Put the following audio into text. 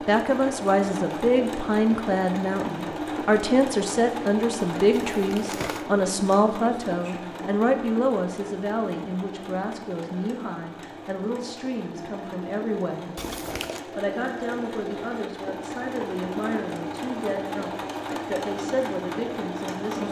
Back of us rises a big pine-clad mountain. Our tents are set under some big trees on a small plateau, and right below us is a valley in which grass grows knee-high and little streams come from every way. But I got down before the others were excitedly admiring the 2 dead elk that they said were the victims of this